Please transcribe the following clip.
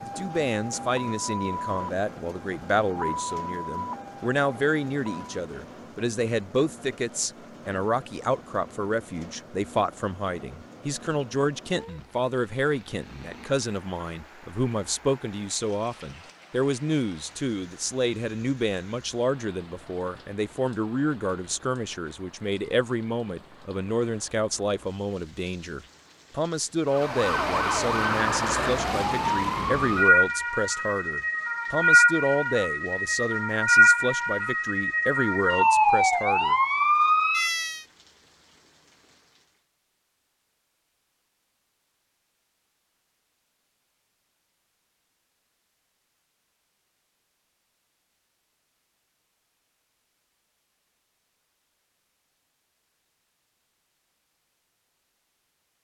The two bands fighting this Indian combat while the great battle raged so near them were now very near to each other, but as they had both thickets and a rocky outcrop for refuge, they fought from hiding. He's Colonel George Kenton, father of Harry Kenton, that cousin of mine, of whom I've spoken to you so often. There was news, too, that Slade had a new band much larger than before, and they formed a rear guard of skirmishers, which made every moment of a Northern scout's life a moment of danger. Thomas stood all day, while the Southern masses, flushed by victory everywhere else, pressed harder. Thomas stood all day, while the Southern masses, flushed by victory everywhere else, pressed harder.